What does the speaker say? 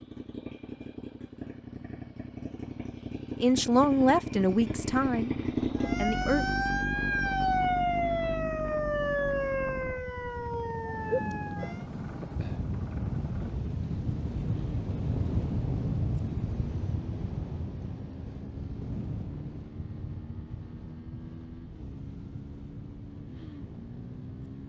Inch Long left in a week's time, and the earth